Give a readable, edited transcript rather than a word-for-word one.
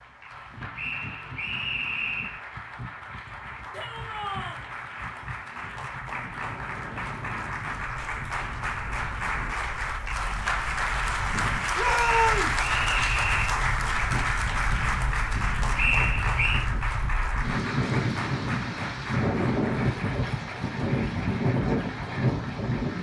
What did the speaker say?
(no speech)